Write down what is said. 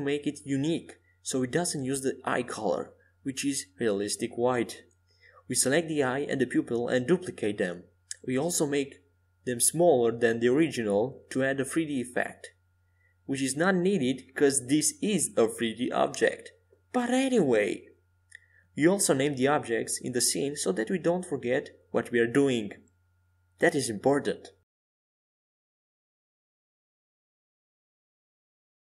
make it unique, so it doesn't use the eye color, which is realistic white. We select the eye and the pupil and duplicate them. We also make them smaller than the original to add a 3D effect, which is not needed because this is a 3D object. But anyway, we also name the objects in the scene so that we don't forget what we are doing. That is important.